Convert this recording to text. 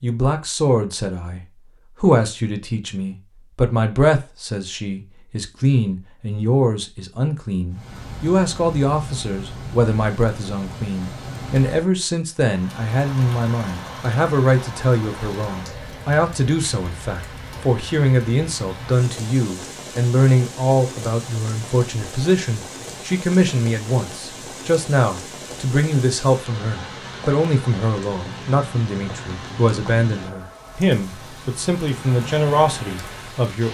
You black sword, said I, who asked you to teach me? But my breath, says she, is clean, and yours is unclean. You ask all the officers whether my breath is unclean. And ever since then I had it in my mind, I have a right to tell you of her wrong. I ought to do so, in fact, for hearing of the insult done to you, and learning all about your unfortunate position, she commissioned me at once, just now, to bring you this help from her, but only from her alone, not from Dimitri, who has abandoned her, him, but simply from the generosity of your